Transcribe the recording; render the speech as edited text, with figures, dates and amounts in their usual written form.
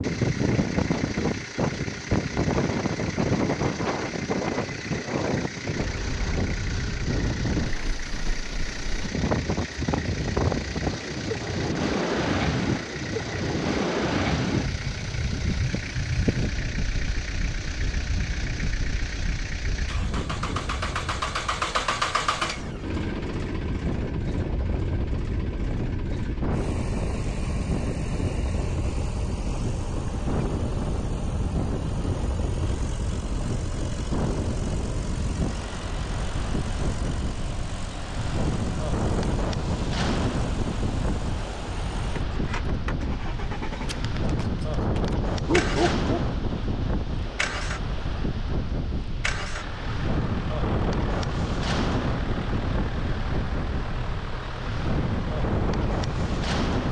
(no speech)